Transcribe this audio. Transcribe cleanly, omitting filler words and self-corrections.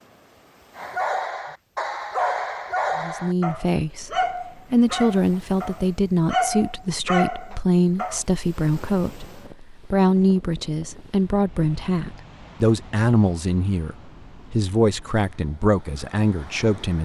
His lean face, and the children felt that they did not suit the straight, plain, stuffy brown coat, brown knee breeches, and broad-brimmed hat. Those animals in here. His voice cracked and broke as anger choked him